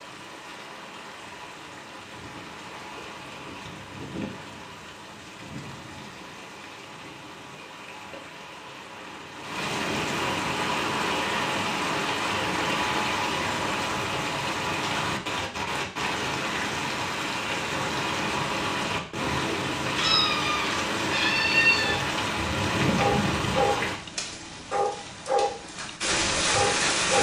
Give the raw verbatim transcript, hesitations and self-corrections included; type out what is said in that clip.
(no speech)